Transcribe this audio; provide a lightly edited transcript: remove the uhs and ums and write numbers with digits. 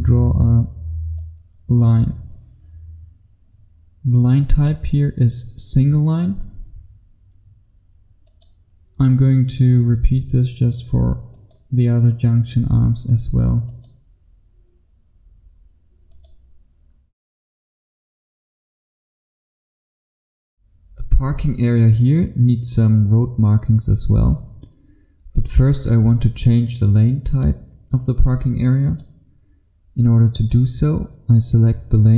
draw a line. The line type here is single line. I'm going to repeat this just for the other junction arms as well. The parking area here needs some road markings as well. But first I want to change the lane type of the parking area. In order to do so, I select the lane